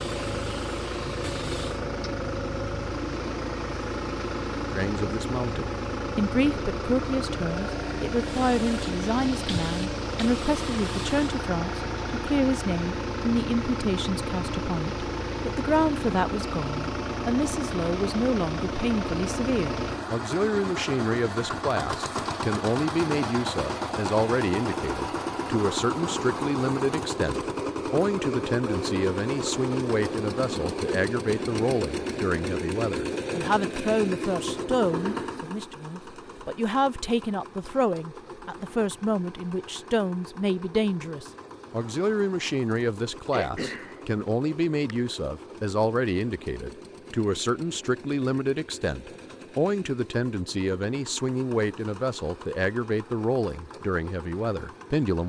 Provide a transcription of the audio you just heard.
Range of this mountain. In brief but courteous terms, it required him to resign his command and requested his return to France to clear his name from the imputations cast upon it. But the ground for that was gone, and Mrs. Lowe was no longer painfully severe. Auxiliary machinery of this class can only be made use of, as already indicated, to a certain strictly limited extent, owing to the tendency of any swinging weight in a vessel to aggravate the rolling during heavy weather. You haven't thrown the first stone, said Mr. Lowe, but you have taken up the throwing at the first moment in which stones may be dangerous. Auxiliary machinery of this class can only be made use of, as already indicated, to a certain strictly limited extent, owing to the tendency of any swinging weight in a vessel to aggravate the rolling during heavy weather. Pendulum